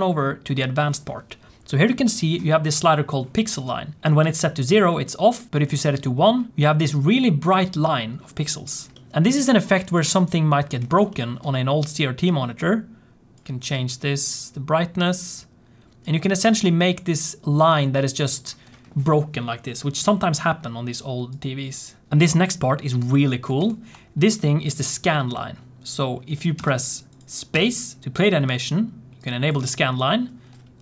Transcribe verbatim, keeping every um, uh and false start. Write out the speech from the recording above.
over to the advanced part. So here you can see you have this slider called pixel line, and when it's set to zero it's off, but if you set it to one you have this really bright line of pixels. And this is an effect where something might get broken on an old C R T monitor. You can change this, the brightness, and you can essentially make this line that is just broken like this, which sometimes happen on these old T Vs. And this next part is really cool. This thing is the scan line. So if you press space to play the animation, you can enable the scan line.